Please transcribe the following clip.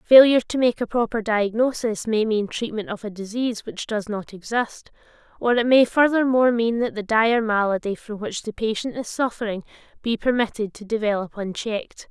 Failure to make a proper diagnosis may mean treatment of a disease which does not exist, or it may furthermore mean that the dire malady from which the patient is suffering be permitted to develop unchecked.